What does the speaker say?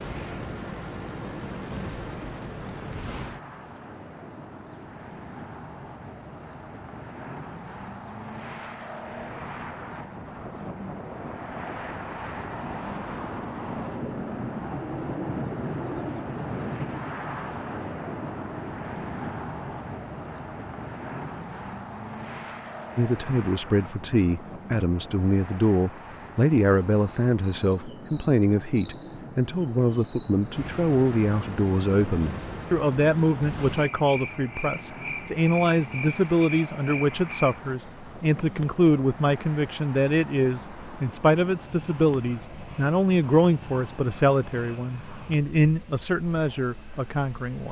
Near the table spread for tea, Adam still near the door, Lady Arabella found herself complaining of heat, and told one of the footmen to throw all the outer doors open. Of that movement which I call the Free Press, to analyze the disabilities under which it suffers, and to conclude with my conviction that it is, in spite of its disabilities, not only a growing force but a salutary one, and in a certain measure a conquering one.